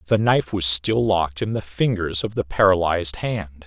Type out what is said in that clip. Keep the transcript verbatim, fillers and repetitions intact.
The knife was still locked in the fingers of the paralyzed hand.